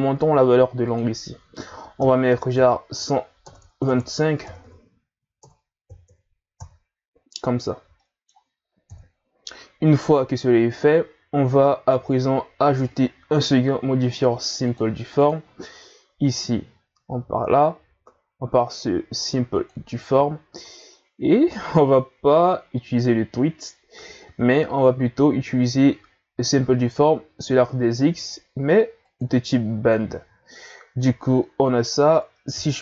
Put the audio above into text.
Montons la valeur de l'angle ici. On va mettre genre 125. Comme ça. Une fois que cela est fait, on va à présent ajouter un second modifier simple du form. Ici, on part là. On part sur simple du form. Et on va pas utiliser le tweet, mais on va plutôt utiliser le simple du form sur l'arc des X, mais de type band. Du coup, on a ça. Si je